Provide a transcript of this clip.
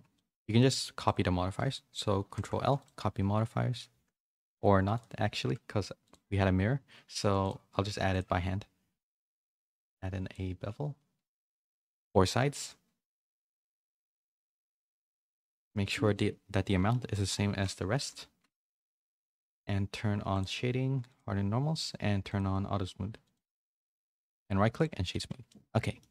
you can just copy the modifiers. So Control L, copy modifiers, or not actually, because we had a mirror. So I'll just add it by hand. Add in a bevel, 4 sides. Make sure that the amount is the same as the rest. And turn on shading, harden normals, and turn on auto smooth. And right click and shade smooth. Okay,